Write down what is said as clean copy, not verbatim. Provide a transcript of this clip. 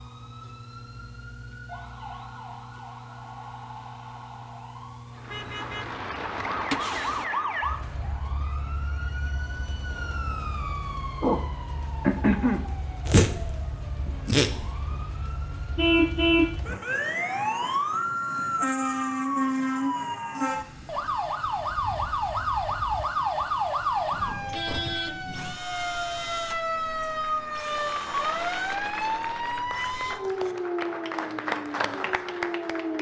(no speech)